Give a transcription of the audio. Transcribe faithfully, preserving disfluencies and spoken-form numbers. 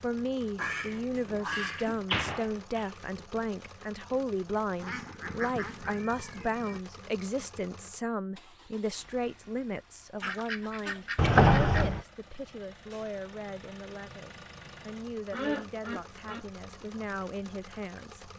For me, the universe is dumb, stone deaf and blank, and wholly blind. Life I must bound, existence sum, in the strait limits of one mind. All this the pitiless lawyer read in the letter, and knew that Lady Dedlock's happiness was now in his hands.